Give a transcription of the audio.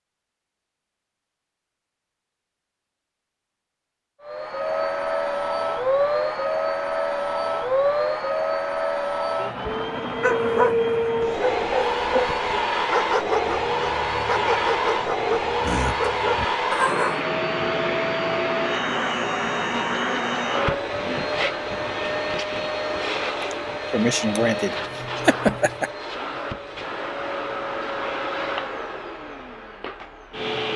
Permission granted.